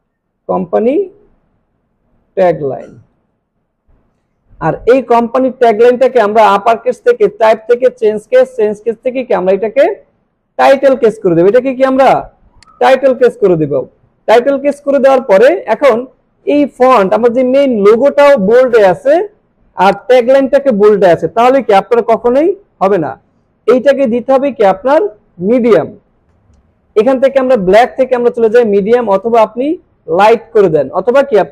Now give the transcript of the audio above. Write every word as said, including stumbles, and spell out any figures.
Company tagline. আর এই company ট্যাগলাইনটাকে আমরা upper case থেকে টাইপ থেকে চেঞ্জ কেস, চেঞ্জ কেস থেকে কি আমরা এটাকে টাইটেল কেস করে দেব। এটাকে কি আমরা টাইটেল কেস করে দেব। টাইটেল কেস করে দেওয়ার পরে এখন এই ফন্ট আমার যে মেইন লোগোটাও বোল্ডে আছে আর ট্যাগলাইনটাকে বোল্ডে আছে, তাহলে কি আপনার কখনোই হবে না। এইটাকে দিতে হবে কি আপনার মিডিয়াম। এখান থেকে আমরা ব্ল্যাক থেকে আমরা চলে যাই মিডিয়াম, অথবা আপনি লাইট করে দেন, অথবা কি